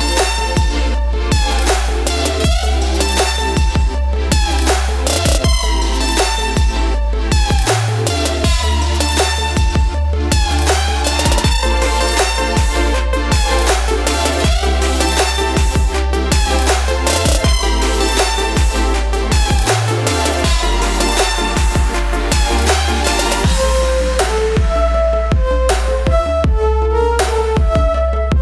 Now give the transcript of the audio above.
(no speech)